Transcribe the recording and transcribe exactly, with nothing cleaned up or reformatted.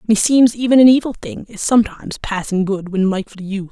meseems even an evil thing is sometimes passing good when like for the youth.